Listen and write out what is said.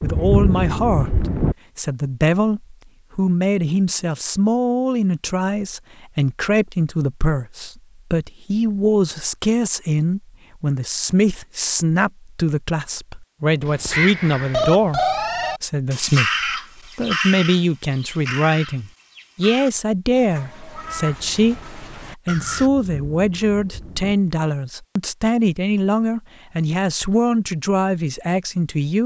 with all my heart", said the Devil, who made himself small in a trice and crept into the purse. But he was scarce in, when the Smith snapped to the clasp. "Read what's written over the door", said the Smith, "but maybe you can't read writing." "Yes, I dare", said she, and so they wagered $10. "Can't stand it any longer, and he has sworn to drive his axe into you",